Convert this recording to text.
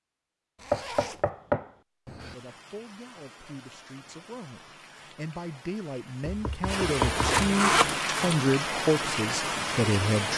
with a full gallop through the streets of Rome. And by daylight, men counted over 200 corpses that it had